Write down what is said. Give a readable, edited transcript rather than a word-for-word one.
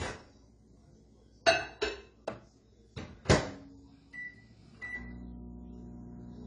(no speech)